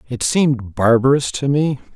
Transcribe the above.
It seemed barbarous to me,